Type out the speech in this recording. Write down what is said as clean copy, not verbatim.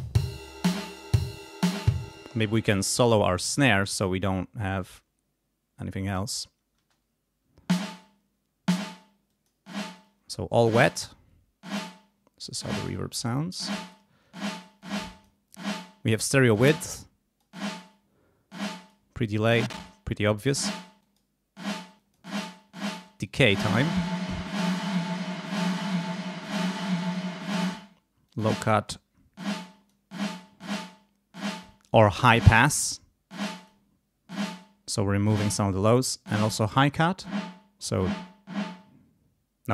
Maybe we can solo our snare so we don't have anything else. So all wet. This is how the reverb sounds. We have stereo width. Pre-delay, pretty obvious. Decay time. Low cut. Or high pass. So we're removing some of the lows. And also high cut. So